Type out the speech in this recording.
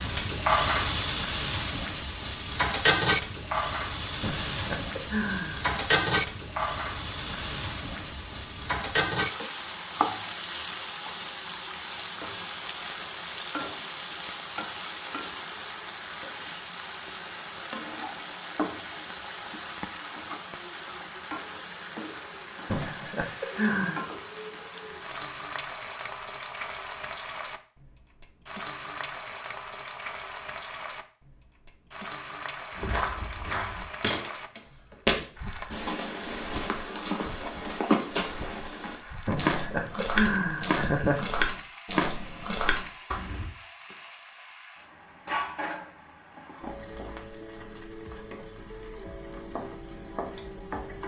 (no speech)